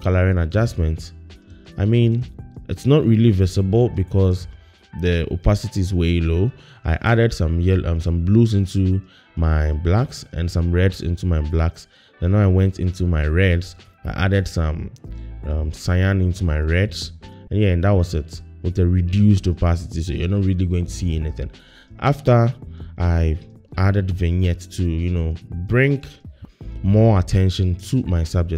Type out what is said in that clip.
coloring adjustments. I mean, it's not really visible because the opacity is way low. I added some yellow, some blues into my blacks and some reds into my blacks. Then when I went into my reds, I added some cyan into my reds, and yeah, and that was it, with a reduced opacity, so you're not really going to see anything. After I added vignette to, you know, bring more attention to my subject.